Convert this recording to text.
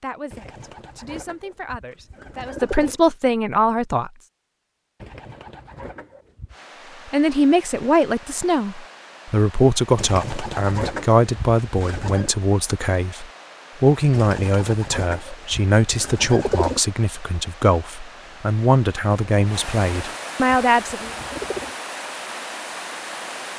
That was it. To do something for others. That was the principal thing in all her thoughts. And then he makes it white like the snow. The reporter got up and, guided by the boy, went towards the cave. Walking lightly over the turf, she noticed the chalk mark significant of golf and wondered how the game was played. Smiled absently.